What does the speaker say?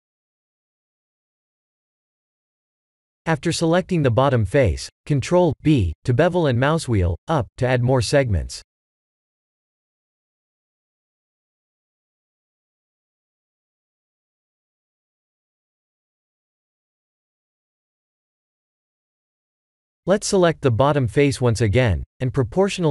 After selecting the bottom face, Ctrl+B to bevel and mouse wheel up to add more segments. Let's select the bottom face once again, and proportional